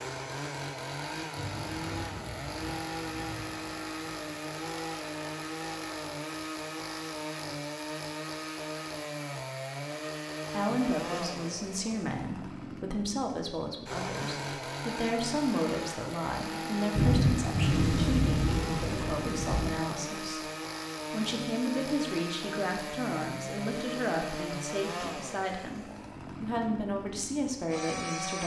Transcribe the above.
Alan Douglas was a sincere man, with himself as well as with others, but there are some motives that lie, in their first conception, too deep for the club of self-analysis. When she came within his reach, he grasped her arms and lifted her up into safety beside him. "You haven't been over to see us very lately, Mr.